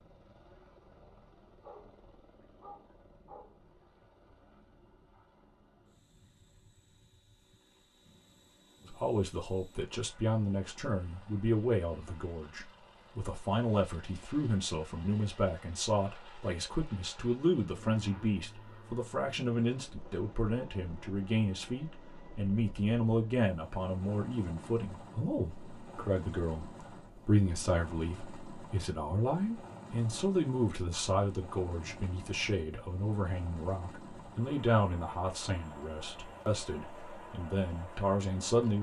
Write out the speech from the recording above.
Always the hope that just beyond the next turn would be a way out of the gorge. With a final effort, he threw himself from Numa's back and sought, by his quickness, to elude the frenzied beast for the fraction of an instant that would prevent him to regain his feet and meet the animal again upon a more even footing. "Oh!" cried the girl, breathing a sigh of relief. "Is it our lion?" And so they moved to the side of the gorge beneath the shade of an overhanging rock and lay down in the hot sand to rest. Rested, and then Tarzan suddenly